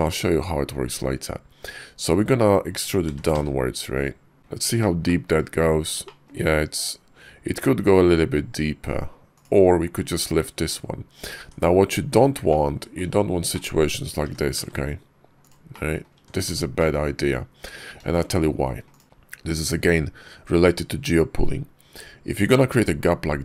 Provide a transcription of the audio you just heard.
I'll show you how it works later. So we're gonna extrude it downwards, right? Let's see how deep that goes. Yeah, it could go a little bit deeper, or we could just lift this one. Now what you don't want situations like this, okay? Right? This is a bad idea, and I'll tell you why. This is again related to geopulling. If you're gonna create a gap like